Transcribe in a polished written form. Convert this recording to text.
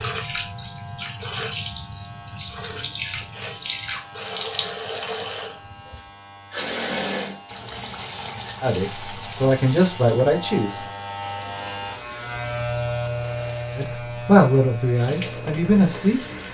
Howdy. So I can just write what I choose. Well, little three-eyed, have you been asleep?